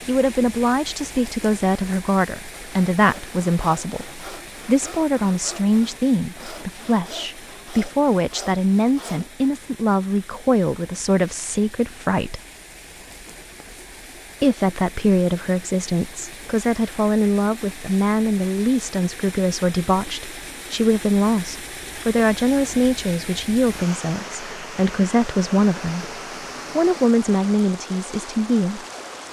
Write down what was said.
he would have been obliged to speak to Cosette of her garter, and that was impossible. This bordered on a strange theme, the flesh, before which that immense and innocent love recoiled with a sort of sacred fright. If at that period of her existence Cosette had fallen in love with a man in the least unscrupulous or debauched, she would have been lost, for there are generous natures which yield themselves, and Cosette was one of them. One of woman's magnanimities is to yield.